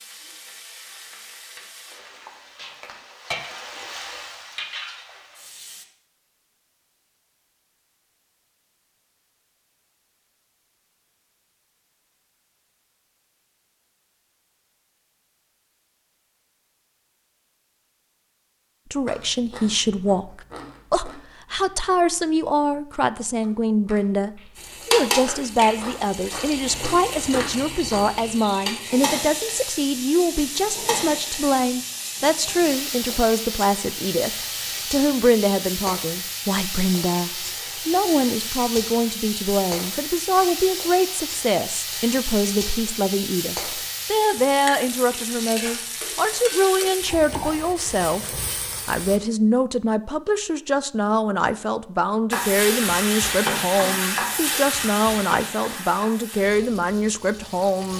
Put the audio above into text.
Direction he should walk. "Oh, how tiresome you are!" cried the sanguine Brenda. "You are just as bad as the others, and it is quite as much your bazaar as mine, and if it doesn't succeed, you will be just as much to blame." "That's true," interposed the placid Edith, to whom Brenda had been talking. "Why, Brenda, no one is probably going to be to blame, for the bazaar will be a great success," interposed the peace-loving Edith. "There, there," interrupted her mother. "Aren't you growing uncharitable yourself? I read his note at my publisher's just now, and I felt bound to carry the manuscript home.